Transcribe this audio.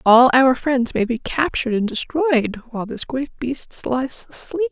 All our friends may be captured and destroyed while this great beast lies asleep.